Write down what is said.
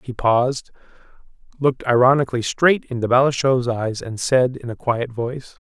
He paused, looked ironically straight into Balashov's eyes, and said in a quiet voice,